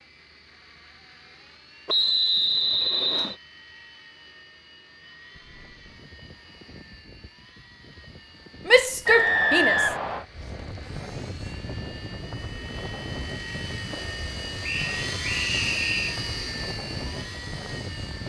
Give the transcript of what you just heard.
Mr. Penis!